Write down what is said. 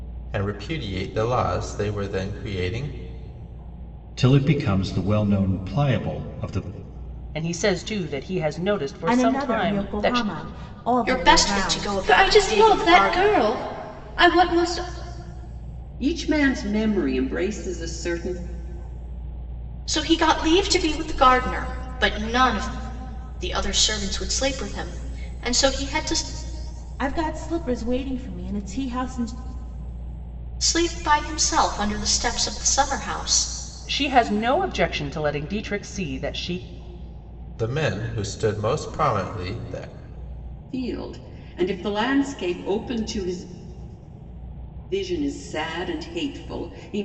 and repudiate the laws they were then creating, till it becomes the well-known pliable of the... And he says, too, that he has noticed for some time that... You're best fit to go about... But I just love that girl. What must... Each man's memory embraces a certain... So he got leave to be with the gardener, but none of the other servants would sleep with him, and so he had to... I've got slippers waiting for me in a tea house and... Sleep by himself under the steps of the summer house. She has no objection to letting Dietrich see that she... The men who stood most prominently there. Field, and if the landscape open to his vision is sad and hateful, he